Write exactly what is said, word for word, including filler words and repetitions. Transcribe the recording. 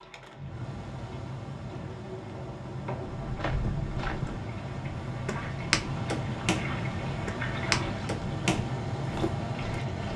(no speech)